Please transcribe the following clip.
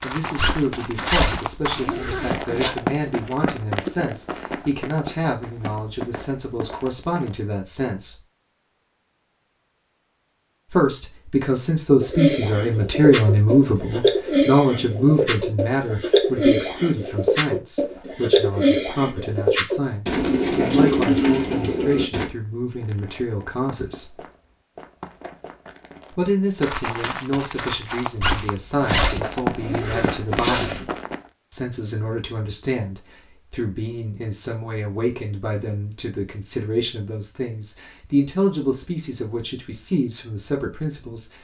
And this is true to be false, especially from the fact that if a man be wanting in a sense, he cannot have any knowledge of the sensibles corresponding to that sense. First, because since those species are immaterial and immovable, knowledge of movement and matter would be excluded from science, which knowledge is proper to natural science, and likewise all demonstration through moving and material causes. But in this opinion, no sufficient reason can be assigned for the soul being united to the body. Senses, in order to understand, through being in some way awakened by them to the consideration of those things, the intelligible species of which it receives from the separate principles,